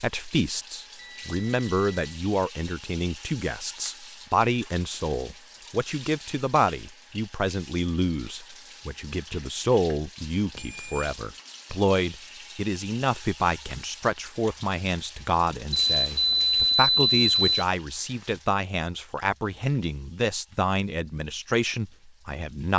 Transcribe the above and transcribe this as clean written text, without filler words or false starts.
At feasts, remember that you are entertaining two guests, body and soul. What you give to the body, you presently lose. What you give to the soul, you keep forever. Floyd, it is enough if I can stretch forth my hands to God and say, the faculties which I received at thy hands for apprehending this thine administration, I have not